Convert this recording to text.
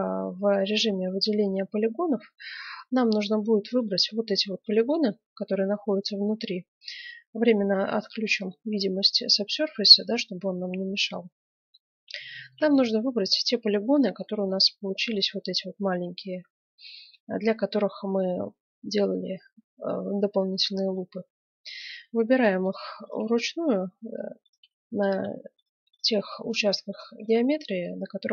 в режиме выделения полигонов, нам нужно будет выбрать вот эти вот полигоны, которые находятся внутри. Временно отключим видимость Subsurface, да, чтобы он нам не мешал. Нам нужно выбрать те полигоны, которые у нас получились, вот эти вот маленькие, для которых мы делали дополнительные лупы. Выбираем их вручную на тех участках геометрии, на которых